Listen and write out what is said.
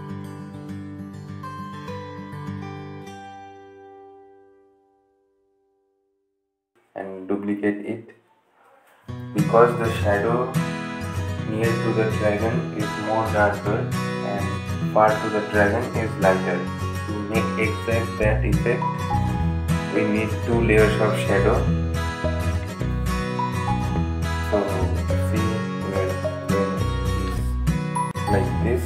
and duplicate it, because the shadow near to the dragon is more darker and far to the dragon is lighter. To make exact that effect, we need 2 layers of shadow. So see, where is like this.